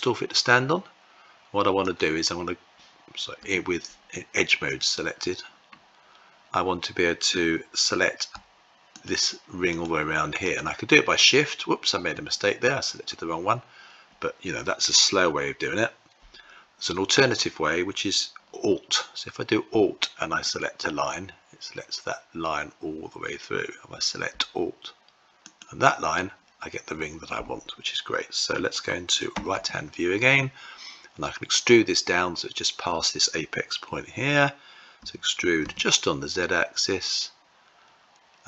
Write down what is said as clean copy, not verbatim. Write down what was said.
toolfit to stand on. What I want to do is with edge mode selected, I want to be able to select this ring all the way around here, and I could do it by shift. Whoops, I made a mistake there, I selected the wrong one, but you know, that's a slow way of doing it. There's an alternative way, which is Alt. So if I do Alt and I select a line, it selects that line all the way through. If I select Alt and that line, I get the ring that I want, which is great. So let's go into right hand view again, and I can extrude this down so it's just past this apex point here. So extrude just on the Z axis,